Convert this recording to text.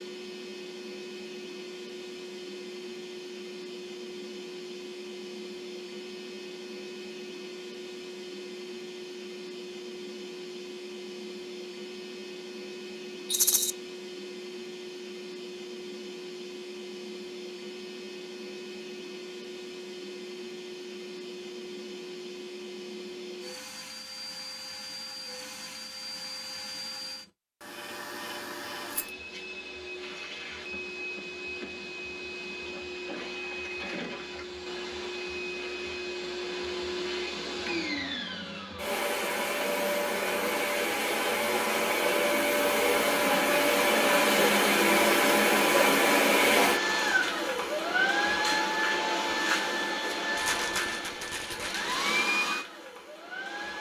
(no speech)